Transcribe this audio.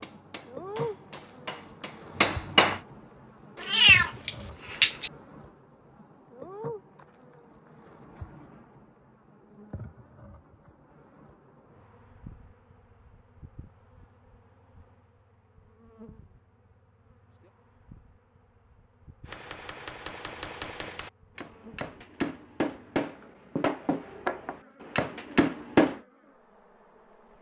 (no speech)